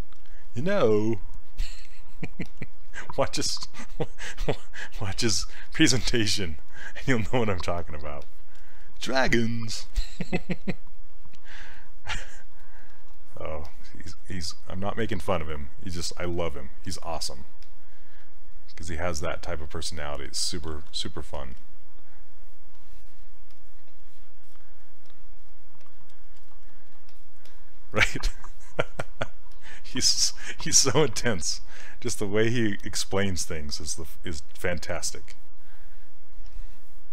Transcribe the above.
You know, watch his presentation and you'll know what I'm talking about. Dragons. Oh, I'm not making fun of him. I love him. He's awesome. Because he has that type of personality. It's super, super fun. Right? He's so intense. Just the way he explains things is fantastic.